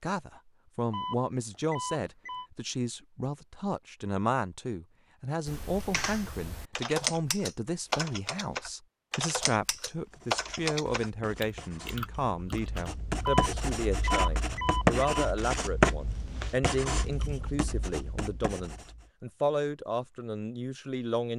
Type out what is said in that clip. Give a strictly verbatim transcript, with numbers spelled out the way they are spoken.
gather from what Missus Jones said that she's rather touched in her mind too, and has an awful hankering to get home here to this very house. Missus Scrap took this trio of interrogations in calm detail. A peculiar chime, a rather elaborate one, ending inconclusively on the dominant, and followed after an unusually long